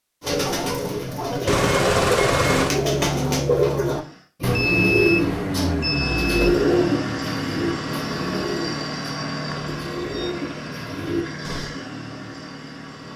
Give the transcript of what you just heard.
(no speech)